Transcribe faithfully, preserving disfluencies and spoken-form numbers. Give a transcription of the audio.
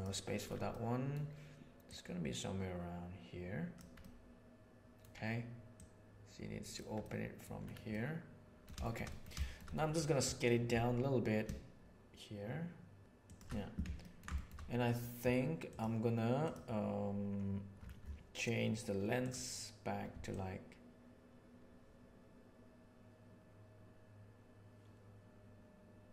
No space for that one. It's gonna be somewhere around here. Okay, so he needs to open it from here. Okay, now I'm just gonna scale it down a little bit here. Yeah, and I think I'm gonna um, change the lens back to like